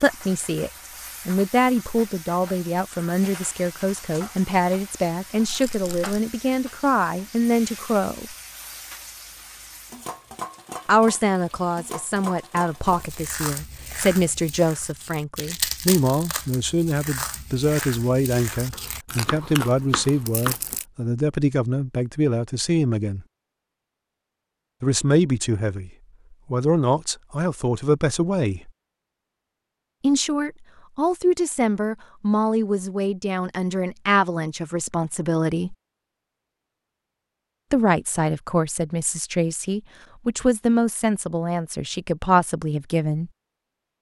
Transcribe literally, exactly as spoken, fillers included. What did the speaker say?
Let me see it." And with that he pulled the doll baby out from under the Scarecrow's coat and patted its back and shook it a little, and it began to cry and then to crow. "Our Santa Claus is somewhat out of pocket this year," said Mister Joseph frankly. Meanwhile, no sooner had the deserters weighed anchor than Captain Blood received word that the Deputy Governor begged to be allowed to see him again. "The risk may be too heavy. Whether or not, I have thought of a better way." In short, all through December, Molly was weighed down under an avalanche of responsibility. "The right side, of course," said Missus Tracy, which was the most sensible answer she could possibly have given.